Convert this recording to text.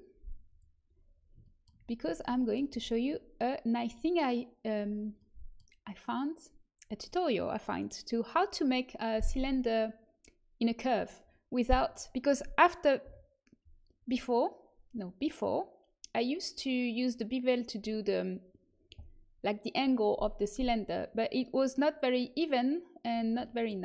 because I'm going to show you a nice thing I found, a tutorial I find to how to make a cylinder in a curve without, because before I used to use the bevel to do the angle of the cylinder, but it was not very even and not very